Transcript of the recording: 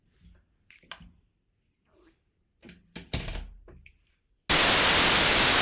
(no speech)